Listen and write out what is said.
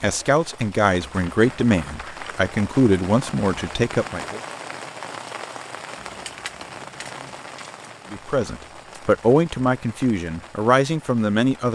As scouts and guides were in great demand, I concluded once more to take up my be present, but owing to my confusion arising from the many other